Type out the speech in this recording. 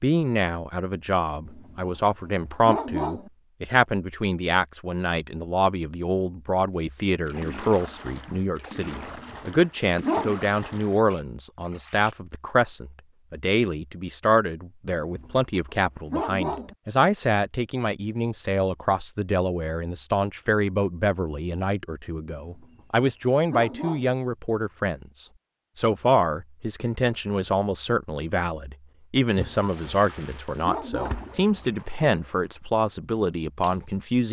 Being now out of a job, I was offered impromptu. It happened between the acts one night in the lobby of the old Broadway Theater near Pearl Street, New York City. A good chance to go down to New Orleans on the staff of the Crescent, a daily to be started there with plenty of capital behind it. As I sat taking my evening sail across the Delaware in the staunch ferry boat Beverly a night or two ago, I was joined by two young reporter friends. So far, his contention was almost certainly valid, even if some of his arguments were not so. It seems to depend for its plausibility upon confusing